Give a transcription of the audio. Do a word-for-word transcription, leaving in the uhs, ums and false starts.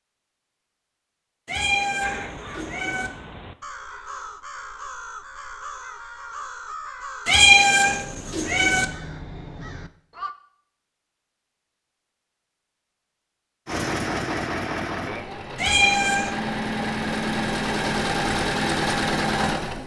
(no speech)